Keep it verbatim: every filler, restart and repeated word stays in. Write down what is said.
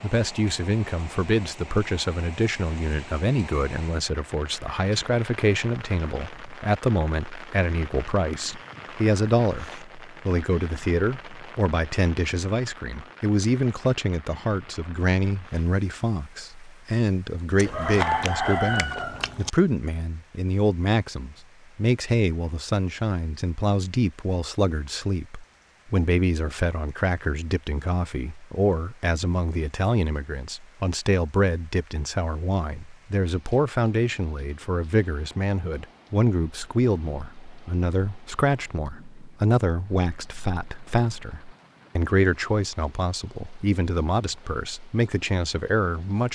The best use of income forbids the purchase of an additional unit of any good unless it affords the highest gratification obtainable, at the moment, at an equal price. He has a dollar. Will he go to the theater or buy ten dishes of ice cream? It was even clutching at the hearts of Granny and Reddy Fox, and of great big Buster Bear. The prudent man, in the old maxims, makes hay while the sun shines and plows deep while sluggards sleep. When babies are fed on crackers dipped in coffee, or, as among the Italian immigrants, on stale bread dipped in sour wine, there is a poor foundation laid for a vigorous manhood. One group squealed more, another scratched more, another waxed fat faster, and greater choice now possible, even to the modest purse, make the chance of error much